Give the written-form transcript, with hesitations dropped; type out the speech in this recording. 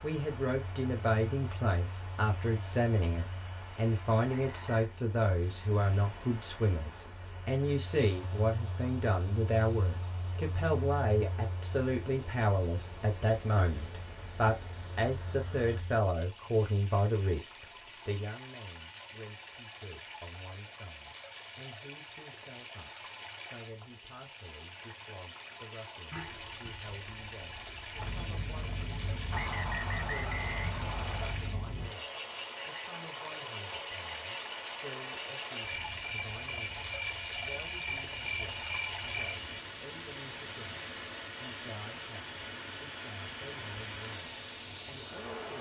We had roped in a bathing place after examining it and finding it safe for those who are not good swimmers, and you see what has been done with our work. Capel lay absolutely powerless at that moment, but as the third fellow caught him by the wrist, the young man wrenched his berth on one side and heaved himself up so that he partially dislodged the ruffian who held him down. Some of one £100 flew to buy milk. The sum of £100 flew a duty to buy music. Why would you have work and go, even into debt, and guard cattle for say £300, and only